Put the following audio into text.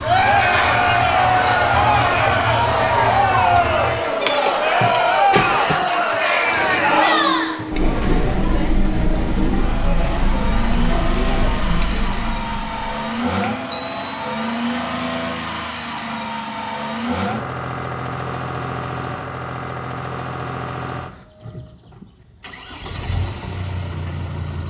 (no speech)